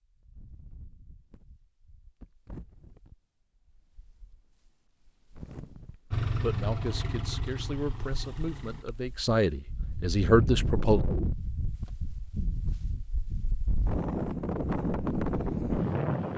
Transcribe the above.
But Malchus could scarcely repress a movement of anxiety as he heard this proposal.